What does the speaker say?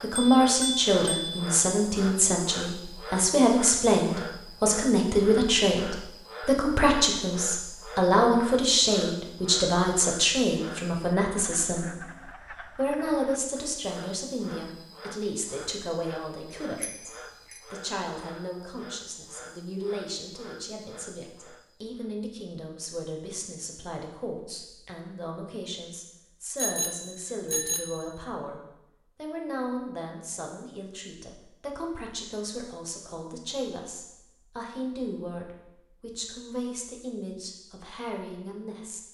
The commerce in children in the 17th century, as we have explained, was connected with a trade, the comprachicos, allowing for the shade which divides a trade from a fanaticism, were analogous to the stranglers of India. At least they took away all they could of it. The child had no consciousness of the mutilation to which he had been subjected. Even in the kingdoms where their business supplied the courts, and, on occasions, served as an auxiliary to the royal power, they were now and then suddenly ill-treated. The comprachicos were also called the chelas, a Hindu word which conveys the image of harrying a nest.